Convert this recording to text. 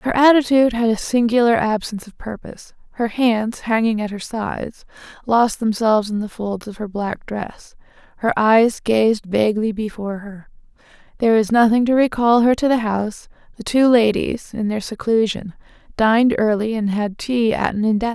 Her attitude had a singular absence of purpose. Her hands, hanging at her sides, lost themselves in the folds of her black dress. Her eyes gazed vaguely before her. There was nothing to recall her to the house. The two ladies, in their seclusion, dined early and had tea at an